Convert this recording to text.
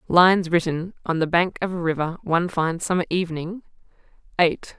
Lines written on the bank of a river one fine summer evening. 8.